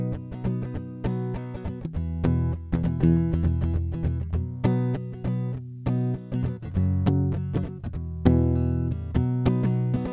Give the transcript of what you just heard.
(no speech)